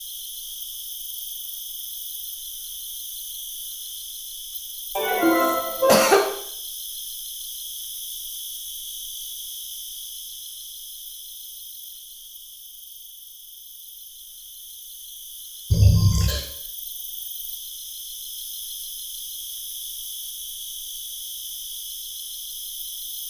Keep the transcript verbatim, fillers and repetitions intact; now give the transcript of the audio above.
(no speech)